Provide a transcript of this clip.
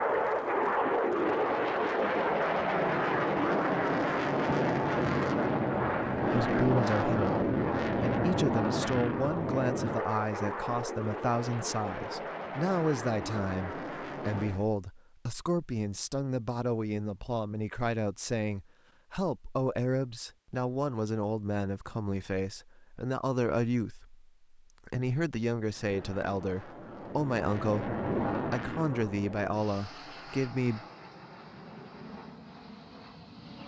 Those goons are him, and each of them stole one glance of the eyes that cost them 1,000 sighs. Now is thy time. And behold, a scorpion stung the Badawi in the palm, and he cried out, saying, Help, O Arabs! Now one was an old man of comely face, and the other a youth. And he heard the younger say to the elder, O my uncle, I conjure thee by Allah, give me